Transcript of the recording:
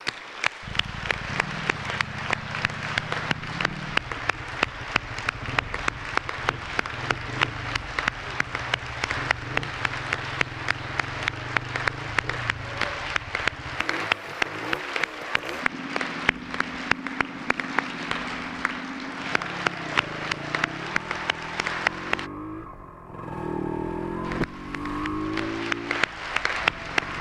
(no speech)